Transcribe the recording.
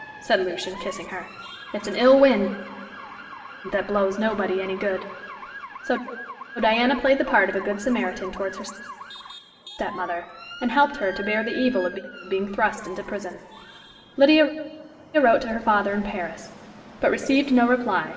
said Lucian, kissing her. "It's an ill wind that blows nobody any good." So Diana played the part of a good Samaritan towards her stepmother, and helped her to bear the evil of being thrust into prison. Lydia wrote to her father in Paris, but received no reply,